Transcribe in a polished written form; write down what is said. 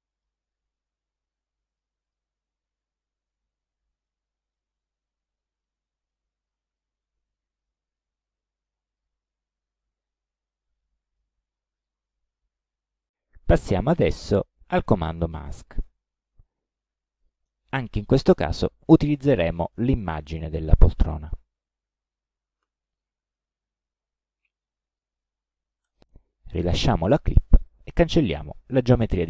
Passiamo adesso al comando mask. Anche in questo caso utilizzeremo l'immagine della poltrona. Rilasciamo la clip e cancelliamo la geometria di